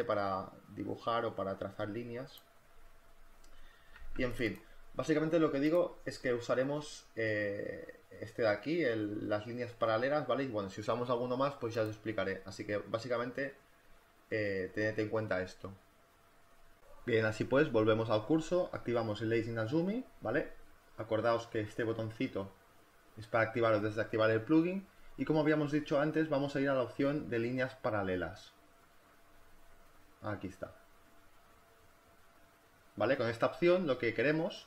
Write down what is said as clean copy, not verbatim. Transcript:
para dibujar o para trazar líneas. Y en fin, básicamente lo que digo es que usaremos este de aquí, las líneas paralelas, ¿vale? Y bueno, si usamos alguno más, pues ya os explicaré. Así que básicamente tened en cuenta esto. Bien, así pues, volvemos al curso, activamos el Lazy Azumi, ¿vale? Acordaos que este botoncito es para activar o desactivar el plugin. Y como habíamos dicho antes, vamos a ir a la opción de líneas paralelas. Aquí está. ¿Vale? Con esta opción lo que queremos